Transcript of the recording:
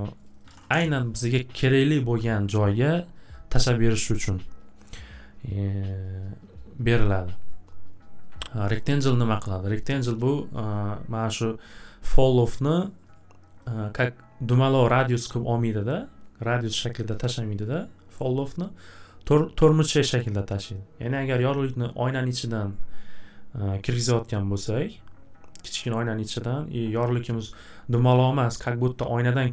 aynan bizga kerakli bo'lgan joyga tashlab berish uchun beriladi. Rectangle nima qiladi? Rectangle bu mana shu fall offni как dumaloq radius qilib olmaydi-da, radius shaklida tashlamaydi-da, fall offni to'rtburchak shaklda tashlaydi. Ya'ni agar yorug'likni oynaning ichidan kirgizayotgan bo'lsak, kichkina oynaning ichidan yorug'ligimiz dumaloq emas, как будто oynadan